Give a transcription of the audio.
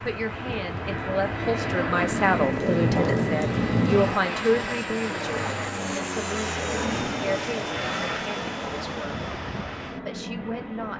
Put your hand into the left holster of my saddle, the lieutenant said. You will find 2 or 3 bandages and a solution. There are things that I can't do for this work. But she went not